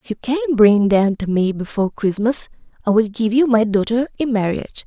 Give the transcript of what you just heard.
If you can bring them to me before Christmas, I will give you my daughter in marriage.